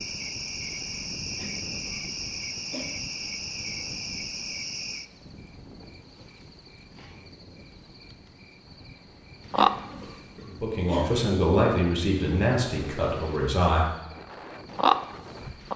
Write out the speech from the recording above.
The booking office, and will likely receive a nasty cut over his eye.